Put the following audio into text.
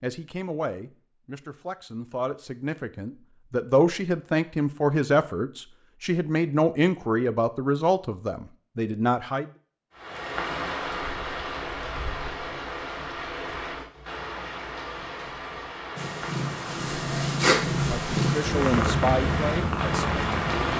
As he came away, Mr. Flexen thought it significant that though she had thanked him for his efforts, she had made no inquiry about the result of them. They did not hide. Like the official in spy play,